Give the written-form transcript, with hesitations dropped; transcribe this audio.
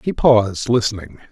He paused, listening.